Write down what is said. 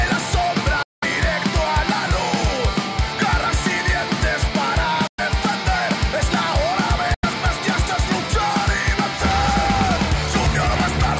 (no speech)